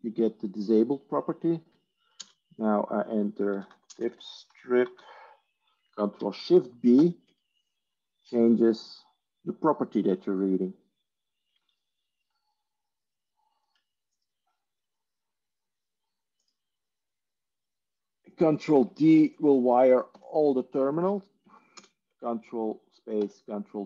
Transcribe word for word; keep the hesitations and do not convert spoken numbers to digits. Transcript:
you get the disabled property. Now I enter if strip, Control Shift B, changes the property that you're reading. Control D will wire all the terminals. Control space, Control